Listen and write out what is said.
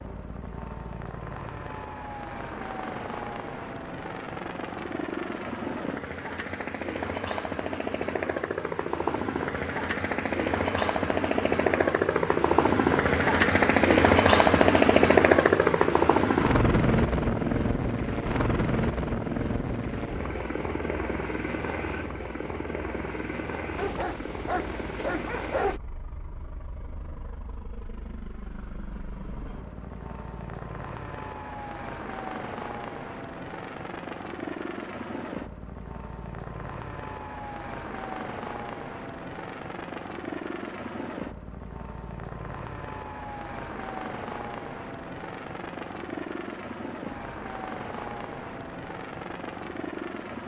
(no speech)